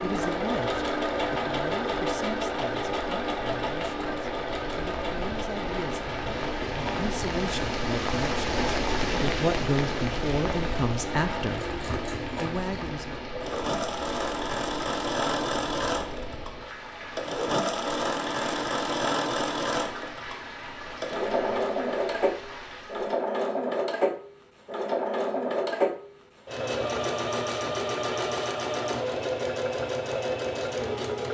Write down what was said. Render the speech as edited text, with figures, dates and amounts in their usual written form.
It is a myth that the mind perceives things apart from emotions, that it frames ideas of them in isolation from their connections with what goes before and comes after. The wagons